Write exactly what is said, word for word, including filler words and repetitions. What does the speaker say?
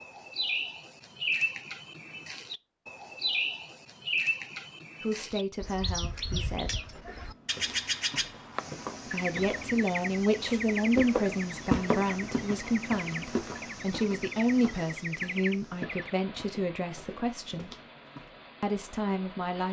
State of her health, he said. I had yet to learn in which of the London prisons Van Brandt was confined, and she was the only person to whom I could venture to address the question. At this time of my life